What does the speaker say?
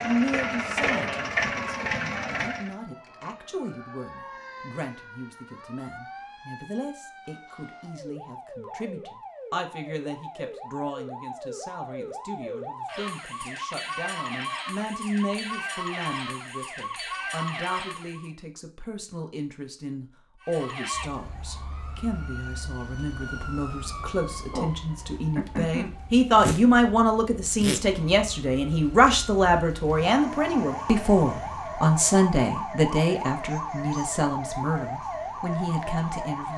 Mere society might not have actuated Werner, granted he was the guilty man. Nevertheless, it could easily have contributed. I figure that he kept drawing against his salary at the studio until the film company shut down on him. Manton may have philandered with her. Undoubtedly, he takes a personal interest in all his stars. Kennedy, I saw, remembered the promoter's close attentions to Enid Babe. He thought you might want to look at the scenes taken yesterday, and he rushed the laboratory and the printing room. Before, on Sunday, the day after Nita Selim's murder, when he had come to interview